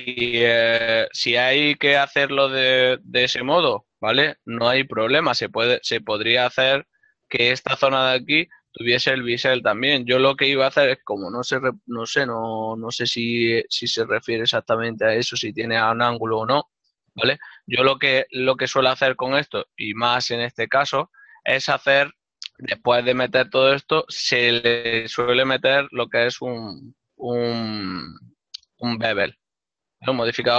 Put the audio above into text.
si hay que hacerlo de ese modo, ¿vale? No hay problema, se podría hacer que esta zona de aquí tuviese el bisel también. Yo lo que iba a hacer es, como no sé si se refiere exactamente a eso, si tiene un ángulo o no, ¿vale? Yo lo que suelo hacer con esto, y más en este caso, es hacer, después de meter todo esto, se le suele meter lo que es un bevel, un modificador